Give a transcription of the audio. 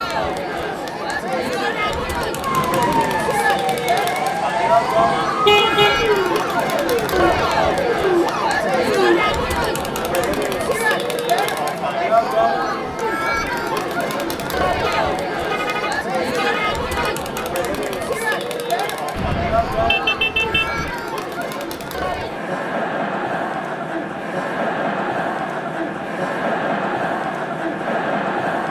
(no speech)